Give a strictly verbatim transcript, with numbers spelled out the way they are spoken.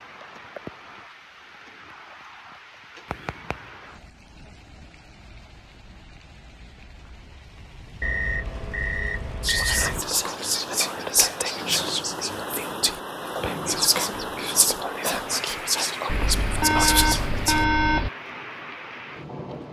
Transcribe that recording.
(no speech)